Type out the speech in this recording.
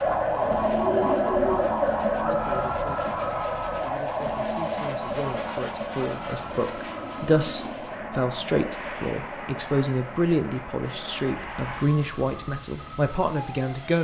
Editor a few times as well for it to fall as the book thus fell straight to the floor, exposing a brilliantly polished streak of greenish-white metal. My partner began to go